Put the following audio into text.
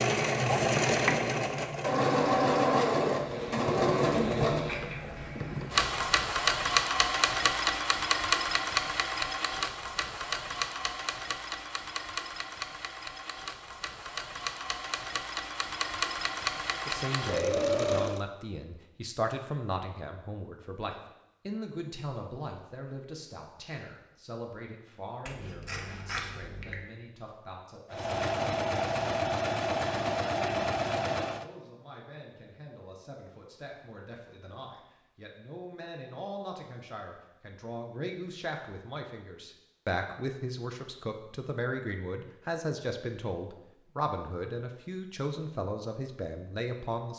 The same day that Little John left the inn, he started from Nottingham homeward for Blyth. In the good town of Blyth there lived a stout tanner, celebrated far and near for feats of strength and many tough bouts at "Those of my band can handle a 7-foot staff more deftly than I, yet no man in all Nottinghamshire can draw a grey goose shaft with my fingers." Back with his worship's cook to the merry greenwood, as has just been told, Robin Hood and a few chosen fellows of his band lay upon the